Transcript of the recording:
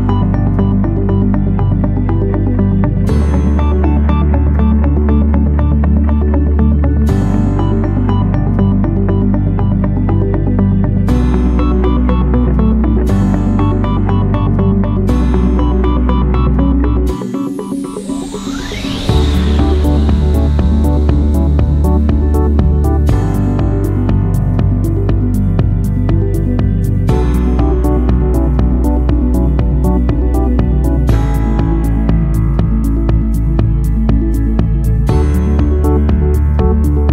(no speech)